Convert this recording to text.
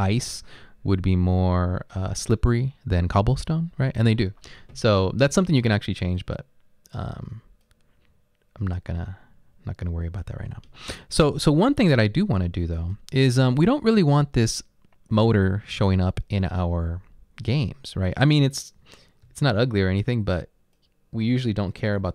ice would be more slippery than cobblestone, right? And they do. So that's something you can actually change, but I'm not gonna worry about that right now. So one thing that I do want to do though is we don't really want this motor showing up in our games, right? I mean, it's not ugly or anything, but we usually don't care about